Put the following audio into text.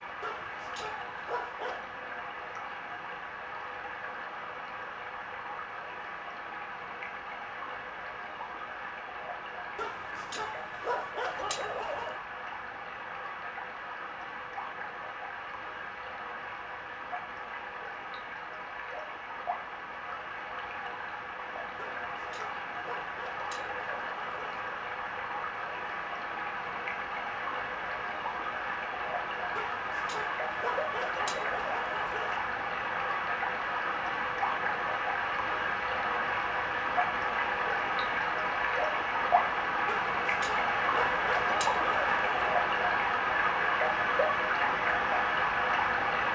(no speech)